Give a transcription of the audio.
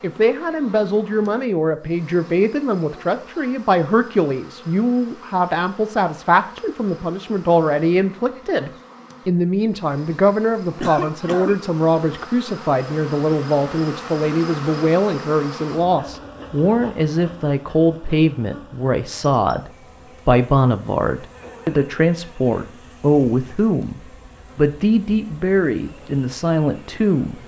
If they had embezzled your money or paid your faith in them with treachery, by Hercules, you have ample satisfaction from the punishment already inflicted. In the meantime, the governor of the province had ordered some robbers crucified near the little vault in which the lady was bewailing her recent loss. Worn as if thy cold pavement were a sod, by Bonivard, the transport, oh, with whom? But thee deep buried in the silent tomb,